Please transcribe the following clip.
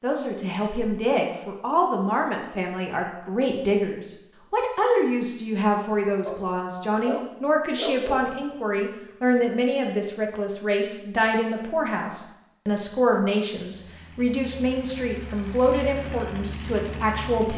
Those are to help him dig, for all the Marmot family are great diggers. What other use do you have for those claws, Johnny?" Nor could she upon inquiry learn that many of this reckless race died in the poorhouse, and a score of nations reduced Main Street from bloated importance to its actual